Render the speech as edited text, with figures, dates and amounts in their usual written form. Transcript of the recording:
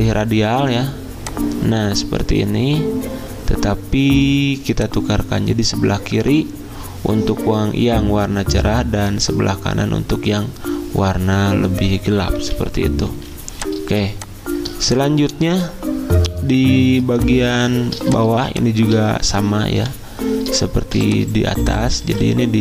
radial ya. Nah seperti ini, tetapi kita tukarkan jadi sebelah kiri untuk yang warna cerah dan sebelah kanan untuk yang warna lebih gelap, seperti itu. Oke, selanjutnya di bagian bawah ini juga sama ya seperti di atas, jadi ini di